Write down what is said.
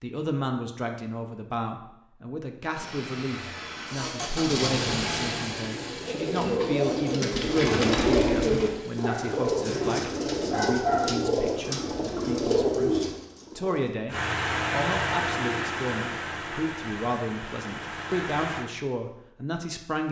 The other man was dragged in over the bow, and with a gasp of relief, Natty pulled away from the sinking boat. She did not feel even the thrill of enthusiasm when Natty hoisted a flag and reached the Queen's picture, the creeping spruce. Toria Day, while not absolutely stormy, proved to be rather unpleasant. We hurried down to the shore, and Natty sprang